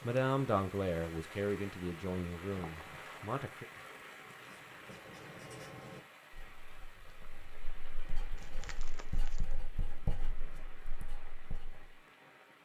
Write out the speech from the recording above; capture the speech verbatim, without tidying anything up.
Madame Danglars was carried into the adjoining room. Monte Cristo...